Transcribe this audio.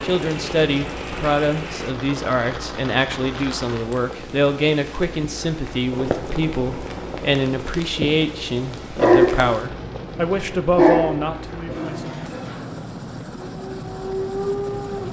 Children study products of these arts and actually do some of the work, they'll gain a quickened sympathy with people and an appreciation of their power. I wished above all not to leave my son.